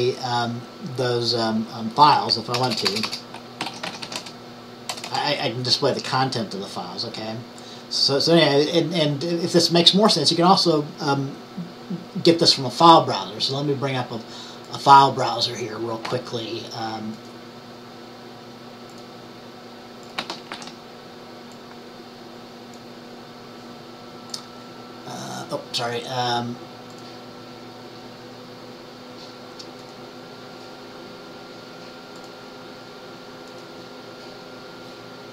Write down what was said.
those files if I want to. I can display the content of the files, okay? So anyway, and if this makes more sense, you can also get this from a file browser. So let me bring up a file browser here real quickly. Oh, sorry.